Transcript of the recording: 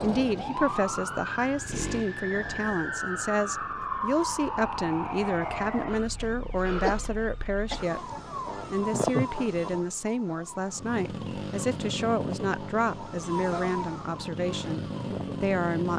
Indeed, he professes the highest esteem for your talents and says, "You'll see Upton either a cabinet minister or ambassador at Paris yet." And this he repeated in the same words last night, as if to show it was not dropped as a mere random observation. They are in